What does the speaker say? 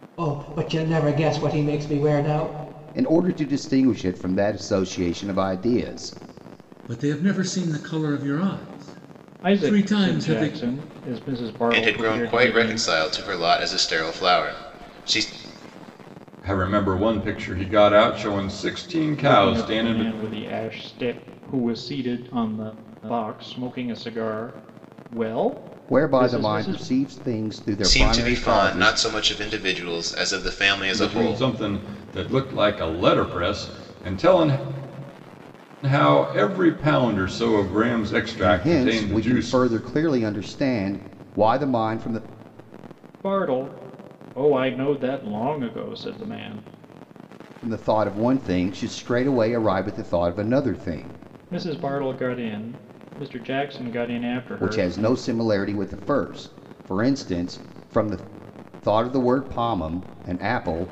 Oh, but you'll never guess what he makes me wear now. In order to distinguish it from that association of ideas. But they have never seen the color of your eyes. Isaac 3 times Jackson is Mrs. Barlow, and had grown quite reconciled to her lot as a sterile flower. I remember one picture he got out showing 16 cows standing with the ash stick, who was seated on the box smoking a cigar. Well, whereby the mind perceives things through their seemed to be fond not so much of individuals as of the family as a whole. Something that looked like a letterpress and telling how every pound or so of Graham's extract contained the we juice. Can further clearly understand why the mind from the Bartle. Oh, I knowed that long ago, said the man. From the thought of one thing should straightway arrive at the thought of another thing. Mrs. Bartle got in. Mr. Jackson got in after her. Which has no similarity with the first. For instance, from the thought of the word pomum, an apple,